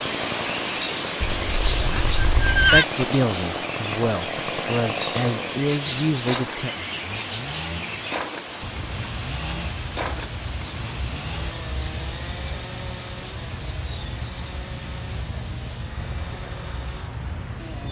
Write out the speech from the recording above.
Back to the building as well was as is usually the